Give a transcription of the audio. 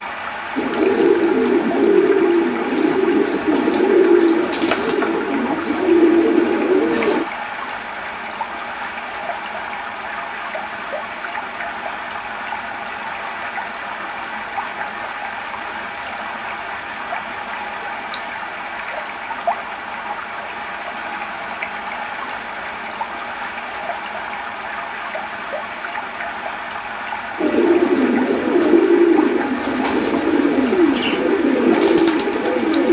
(no speech)